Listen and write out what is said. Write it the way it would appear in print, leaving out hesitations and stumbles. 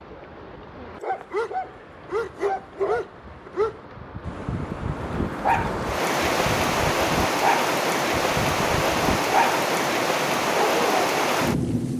(no speech)